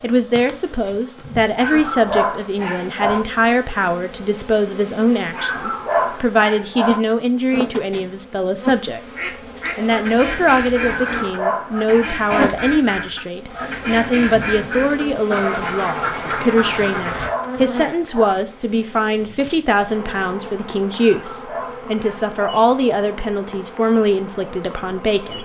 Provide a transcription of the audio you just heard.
It was there supposed that every subject of England had entire power to dispose of his own actions, provided he did no injury to any of his fellow subjects, and that no prerogative of the king, no power of any magistrate, nothing but the authority alone of laws, could restrain them. His sentence was, to be fined £50,000 for the king's use, and to suffer all the other penalties formerly inflicted upon Bacon.